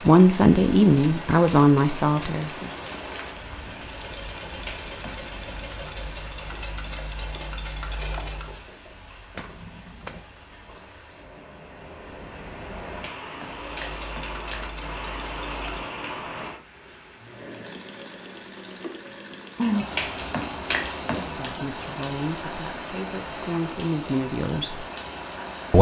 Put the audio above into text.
One Sunday evening, I was on my solitary seat. Mr. Rowland, with that favorite scornful movement of yours.